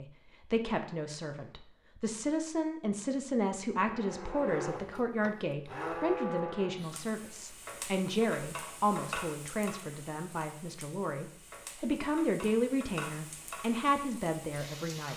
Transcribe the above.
They kept no servant. The citizen and citizeness who acted as porters at the courtyard gate rendered them occasional service, and Jerry, almost wholly transferred to them by Mr. Lorry, had become their daily retainer and had his bed there every night.